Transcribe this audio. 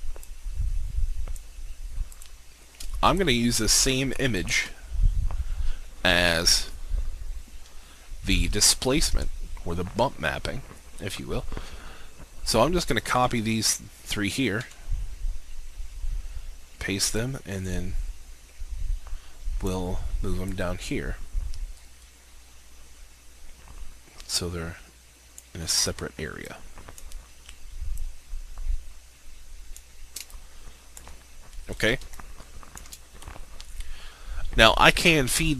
I'm going to use the same image as the displacement, or the bump mapping, if you will. So I'm just going to copy these three here, paste them, and then we'll move them down here so they're in a separate area. Okay? Now I can feed